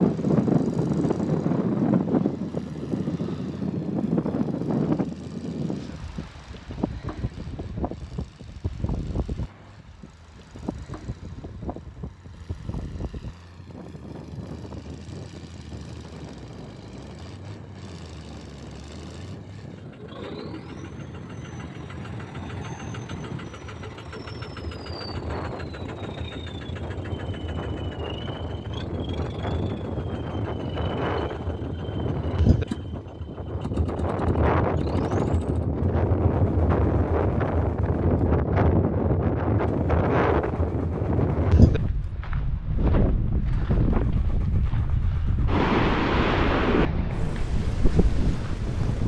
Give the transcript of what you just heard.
(no speech)